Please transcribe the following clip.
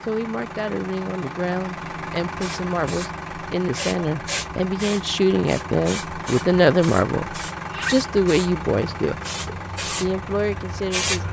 So he marked out a ring on the ground and put some marbles in the center and began shooting at them with another marble, just the way you boys do. The employer considers his